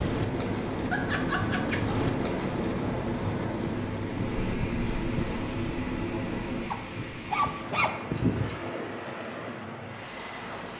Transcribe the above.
(no speech)